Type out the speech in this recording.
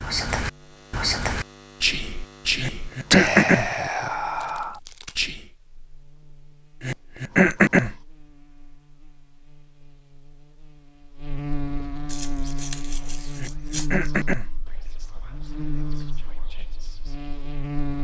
(no speech)